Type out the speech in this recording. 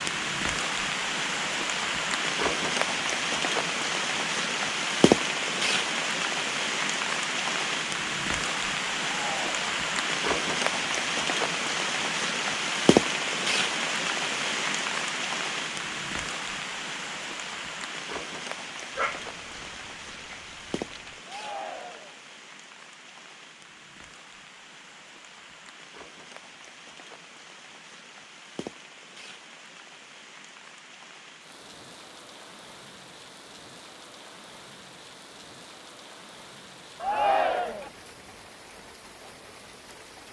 (no speech)